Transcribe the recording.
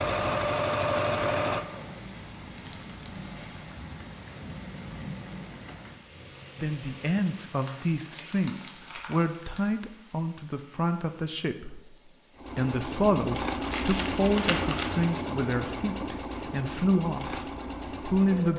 Then the ends of these strings were tied onto the front of the ship, and the swallows took hold of the string with their feet and flew off, pulling the